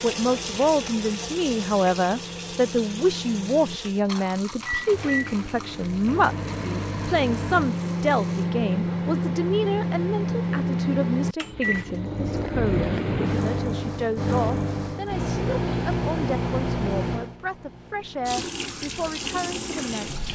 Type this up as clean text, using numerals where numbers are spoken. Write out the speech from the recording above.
What most of all convinced me, however, that the wishy-washy young man with the pea-green complexion must be playing some stealthy game, was the demeanour and mental attitude of Mr. Higginson, his co-executioner, till she dozed off. Then I slipped up on deck once more for a breath of fresh air before retiring for the night.